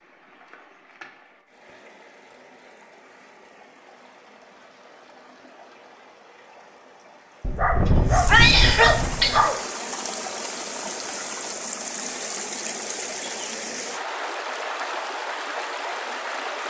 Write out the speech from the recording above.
(no speech)